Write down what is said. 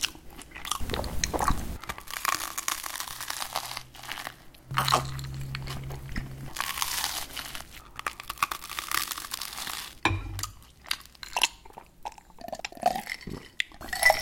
(no speech)